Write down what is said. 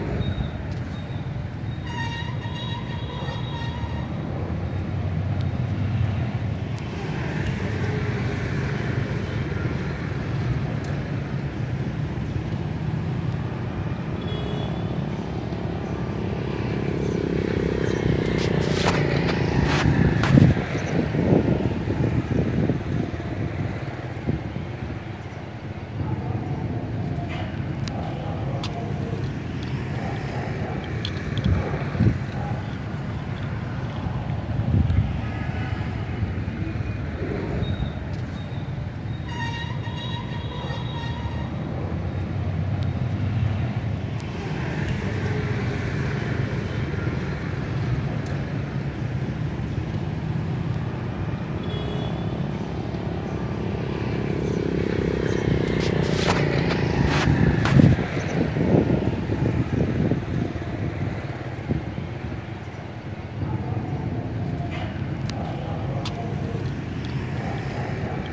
(no speech)